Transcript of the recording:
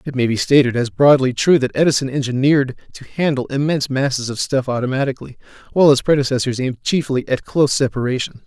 It may be stated as broadly true that Edison engineered to handle immense masses of stuff automatically, while his predecessors aimed chiefly at close separation.